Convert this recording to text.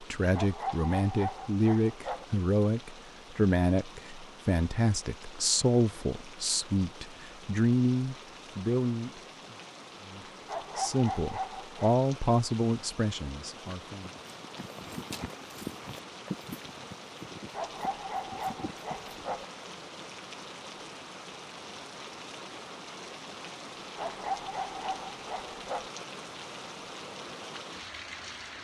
Tragic, romantic, lyric, heroic, dramatic, fantastic, soulful, sweet, dreamy, brilliant, simple. All possible expressions are found.